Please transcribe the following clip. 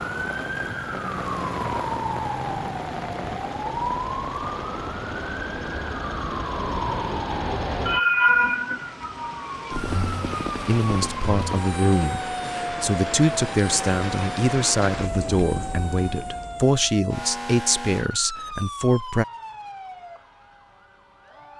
innermost part of the room, so the two took their stand on either side of the door and waited. 4 shields, 8 spears, and 4